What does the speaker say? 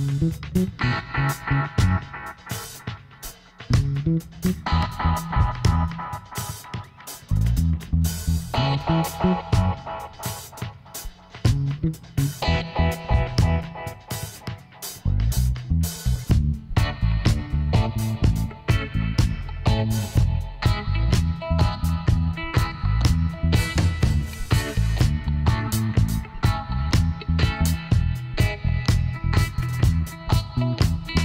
(no speech)